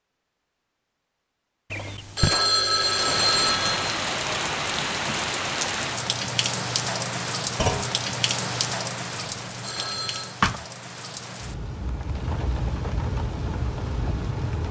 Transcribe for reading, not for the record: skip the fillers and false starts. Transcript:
(no speech)